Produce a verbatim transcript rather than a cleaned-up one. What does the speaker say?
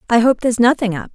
I hope there's nothing up.